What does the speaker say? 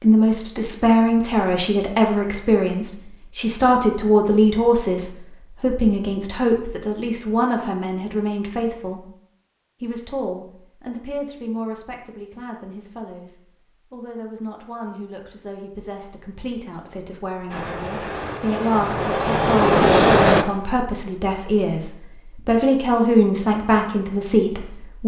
In the most despairing terror she had ever experienced, she started toward the lead horses, hoping against hope that at least one of her men had remained faithful. He was tall, and appeared to be more respectably clad than his fellows, although there was not one who looked as though he possessed a complete outfit of wearing apparel. Then at last what took Holly's mind upon purposely deaf ears. Beverly Calhoun sank back into the seat,